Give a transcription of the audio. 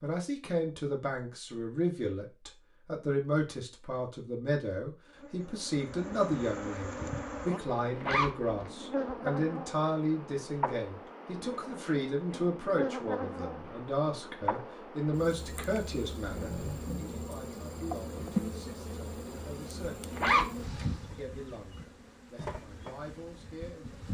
But as he came to the banks of a rivulet at the remotest part of the meadow, he perceived another young lady reclined on the grass and entirely disengaged. He took the freedom to approach one of them and ask her in the most courteous manner if he might not belong to assist her in her research to get me longer, lest my rivals here